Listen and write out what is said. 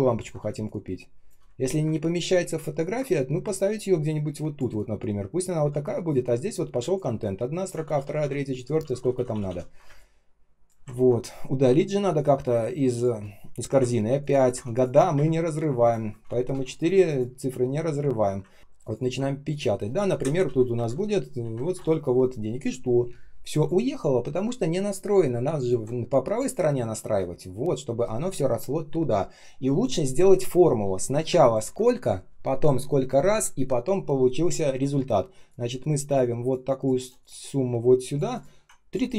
лампочку хотим купить. Если не помещается в фотографии, ну поставить ее где-нибудь вот тут, вот, например. Пусть она вот такая будет, а здесь вот пошел контент. 1 строка, 2, 3, 4, сколько там надо. Вот. Удалить же надо как-то из корзины. И опять, года мы не разрываем. Поэтому 4 цифры не разрываем. Вот начинаем печатать. Да, например, тут у нас будет вот столько вот денег. И что? Все уехало, потому что не настроено. Надо же по правой стороне настраивать. Вот, чтобы оно все росло туда. И лучше сделать формулу. Сначала сколько, потом сколько раз, и потом получился результат. Значит, мы ставим вот такую сумму вот сюда. 3000.